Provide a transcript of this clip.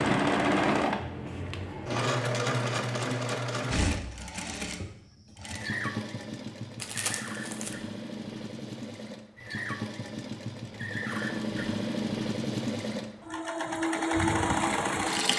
(no speech)